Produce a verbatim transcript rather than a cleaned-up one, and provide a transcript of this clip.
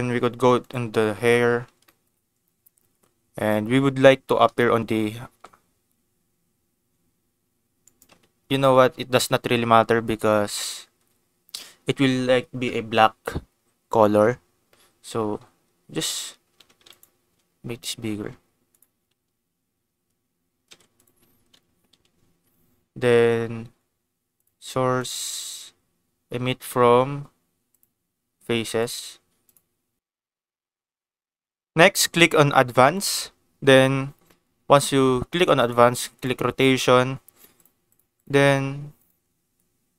And we could go in the hair, and we would like to appear on the, you know what, it does not really matter because it will like be a black color. So just make this bigger. Then source emit from faces. Next, click on advance. Then once you click on advance, click rotation. Then